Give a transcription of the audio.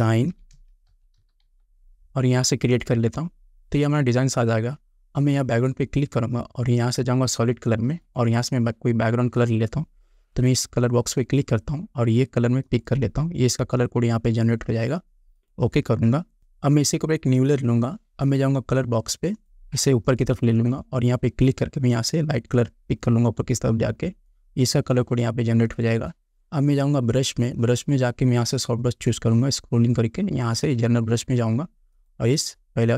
Design और यहाँ से क्रिएट कर लेता हूँ। तो ये हमारा डिज़ाइन आ जाएगा। अब मैं यहाँ बैकग्राउंड पे क्लिक करूँगा और यहाँ से जाऊँगा सॉलिड कलर में और यहाँ से मैं कोई बैकग्राउंड कलर ले लेता हूँ। तो मैं इस कलर बॉक्स पे क्लिक करता हूँ और ये कलर में पिक कर लेता हूँ। ये इसका कलर कोड यहाँ पे जनरेट हो जाएगा। ओके करूँगा। अब मैं इसी को एक न्यू लेयर लूँगा। अब मैं जाऊँगा कलर बॉक्स पे, इसे ऊपर की तरफ ले लूँगा और यहाँ पे क्लिक करके मैं यहाँ से लाइट कलर पिक कर लूँगा ऊपर की तरफ जाके। इसका कलर कोड यहाँ पे जनरेट हो जाएगा। अब मैं जाऊँगा ब्रश में जाके मैं यहाँ से सॉफ्ट ब्रश चूज़ करूँगा। स्क्रॉलिंग करके यहाँ से जनरल ब्रश में जाऊँगा और इस पहले